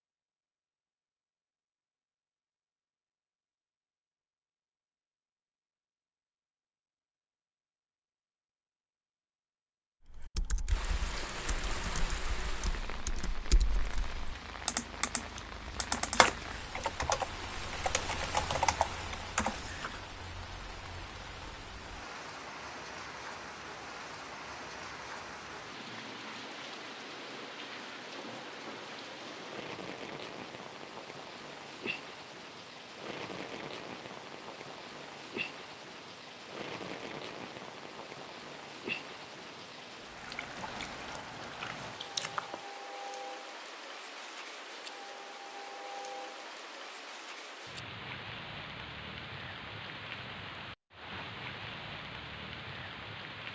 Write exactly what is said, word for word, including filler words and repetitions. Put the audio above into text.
(no speech)